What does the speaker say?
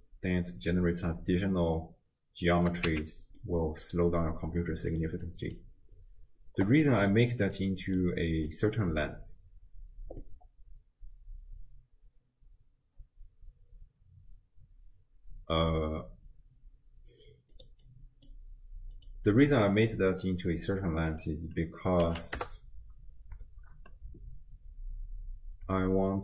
then it generates additional geometries, will slow down your computer significantly. The reason I make that into a certain length is because I want